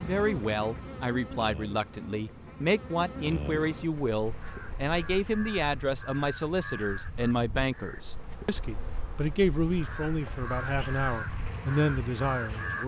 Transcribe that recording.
"Very well," I replied reluctantly. "Make what inquiries you will," and I gave him the address of my solicitors and my bankers. Risky, but it gave relief only for about half an hour, and then the desire was